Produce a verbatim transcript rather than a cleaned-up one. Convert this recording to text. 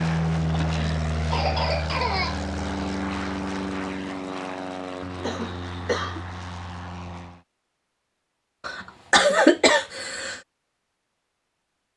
(no speech)